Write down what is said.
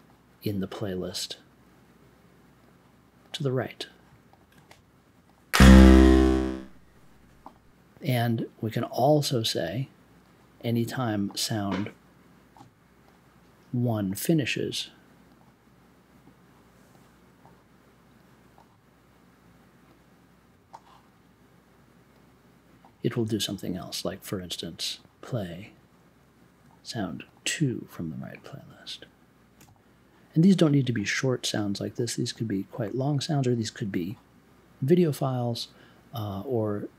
in the playlist to the right. And we can also say anytime sound 1 finishes, it will do something else, like, for instance, play sound 2 from the right playlist. And these don't need to be short sounds like this. These could be quite long sounds, or these could be video files, or